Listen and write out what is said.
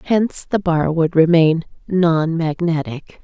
Hence, the bar would remain non-magnetic.